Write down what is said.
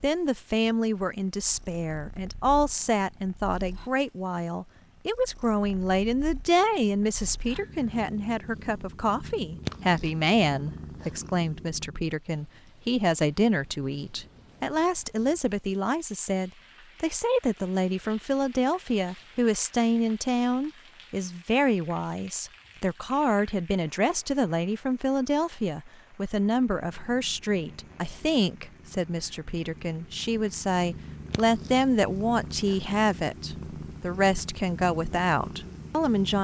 Then the family were in despair, and all sat and thought a great while. It was growing late in the day, and Mrs. Peterkin hadn't had her cup of coffee. "Happy man!" exclaimed Mr. Peterkin. "He has a dinner to eat." At last Elizabeth Eliza said, "They say that the lady from Philadelphia, who is staying in town, is very wise." Their card had been addressed to the lady from Philadelphia, with a number of her street. "I think," said Mr. Peterkin, "she would say, 'Let them that want tea have it. The rest can go without.'" Solomon John